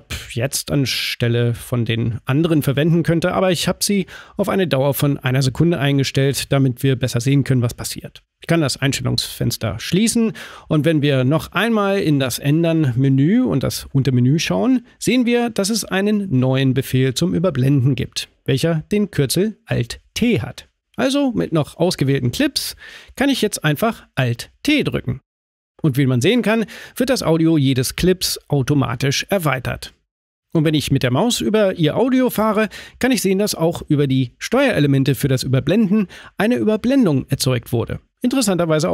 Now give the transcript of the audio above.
jetzt anstelle von den anderen verwenden könnte, aber ich habe sie auf eine Dauer von 1 Sekunde eingestellt, damit wir besser sehen können, was passiert. Ich kann das Einstellungsfenster schließen und wenn wir noch einmal in das Ändern-Menü und das Untermenü schauen, sehen wir, dass es einen neuen Befehl zum Überblenden gibt, welcher den Kürzel Alt-T hat. Also mit noch ausgewählten Clips kann ich jetzt einfach Alt-T drücken. Und wie man sehen kann, wird das Audio jedes Clips automatisch erweitert. Und wenn ich mit der Maus über Ihr Audio fahre, kann ich sehen, dass auch über die Steuerelemente für das Überblenden eine Überblendung erzeugt wurde. Interessanterweise